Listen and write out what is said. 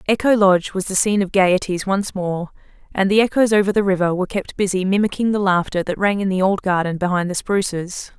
Echo Lodge was the scene of gaieties once more, and the echoes over the river were kept busy mimicking the laughter that rang in the old garden behind the spruces.